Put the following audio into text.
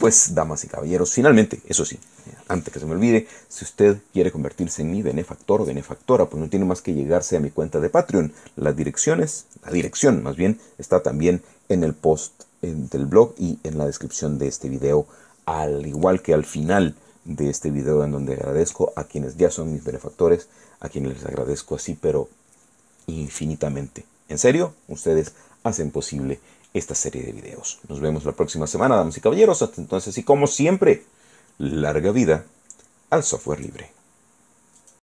Pues, damas y caballeros, finalmente, eso sí, antes que se me olvide, si usted quiere convertirse en mi benefactor o benefactora, pues no tiene más que llegarse a mi cuenta de Patreon. La dirección más bien, está también en el post del blog y en la descripción de este video, al igual que al final de este video, en donde agradezco a quienes ya son mis benefactores, a quienes les agradezco así, pero infinitamente. En serio, ustedes hacen posible esta serie de videos. Nos vemos la próxima semana, damas y caballeros. Hasta entonces, y como siempre, larga vida al software libre.